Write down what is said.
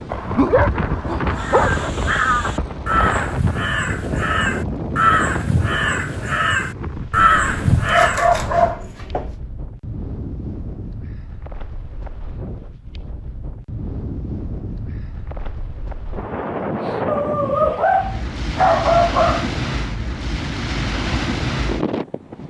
(no speech)